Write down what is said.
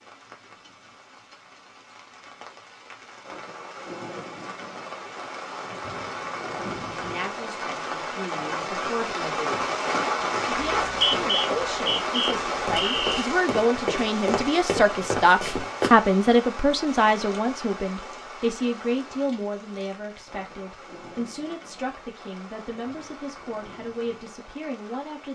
Matthew's question remains the portion of it. Because we're going to train him to be a circus duck. It happens that if a person's eyes are once opened, they see a great deal more than they ever expected, and soon it struck the king that the members of his court had a way of disappearing one after